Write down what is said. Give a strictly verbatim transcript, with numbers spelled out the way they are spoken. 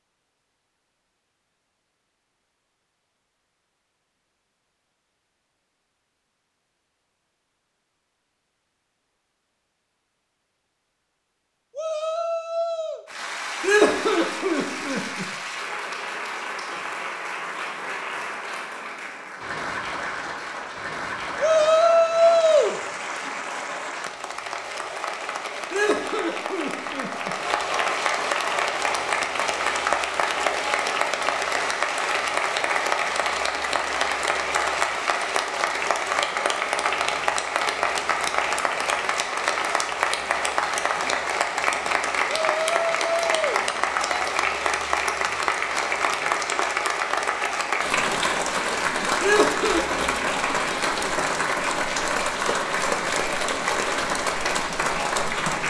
(no speech)